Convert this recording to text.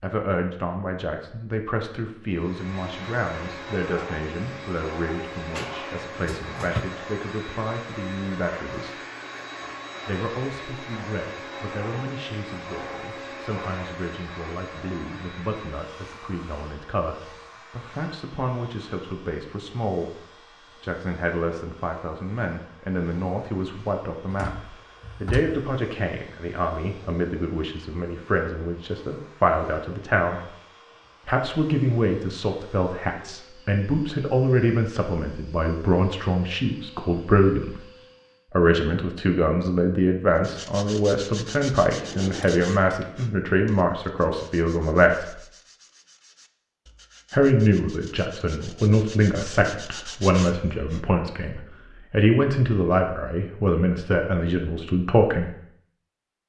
Ever urged on by Jackson, they pressed through fields and marshy grounds, their destination, a low ridge from which, as a place of advantage, they could reply to the Union batteries. They were all supposed to be red, but there were many shades of gray, sometimes verging to a light blue with butternut as the predominant color. The facts upon which his hopes were based were small. Jackson had less than 5,000 men, and in the north he was wiped off the map. The day of departure came, and the army, amid the good wishes of many friends in Winchester, filed out of the town. Hats were giving way to soft felt hats, and boots had already been supplemented by broad strong shoes called brogan. A regiment with 2 guns led the advance on the west of the turnpike, and the heavier mass of infantry marched across the field on the left. Harry knew that Jackson would not linger a second when messenger and points came, and he went into the library where the minister and the general stood talking.